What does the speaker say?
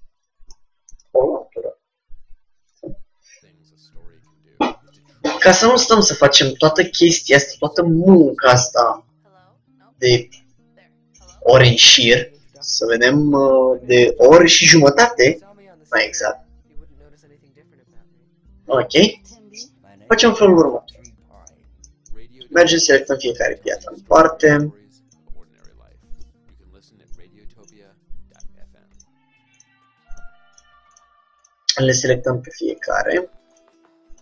Ca să nu stăm să facem toată chestia asta, toată munca asta de ore în șir, să vedem de o oră și jumătate, mai exact. Ok. Facem felul următor. Mergem, selectăm fiecare piatră în parte. Le selectăm pe fiecare.